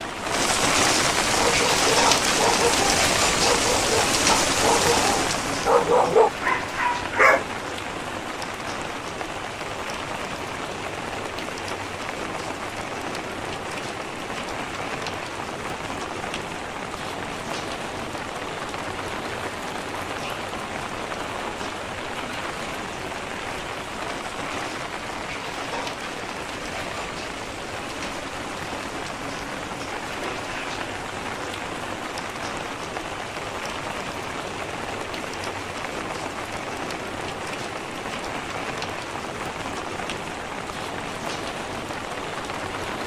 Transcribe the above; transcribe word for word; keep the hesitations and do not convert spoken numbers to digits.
(no speech)